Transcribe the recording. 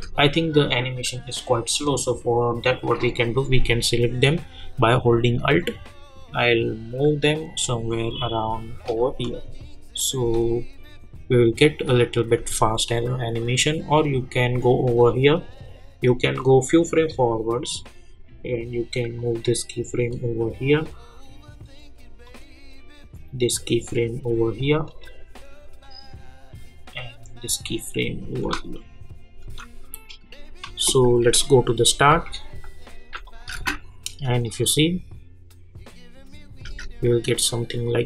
I think the animation is quite slow, so for that what we can do, we can select them by holding Alt. I'll move them somewhere around over here, so we will get a little bit fast animation. Or you can go over here, you can go few frames forwards and you can move this keyframe over here, this keyframe over here, and this keyframe over here. So let's go to the start, and if you see, we will get something like